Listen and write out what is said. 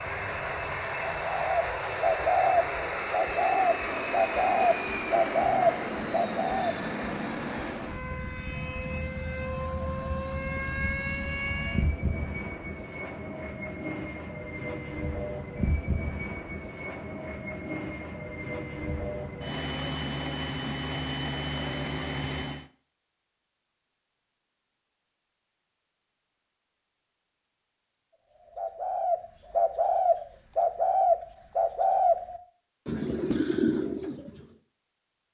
(no speech)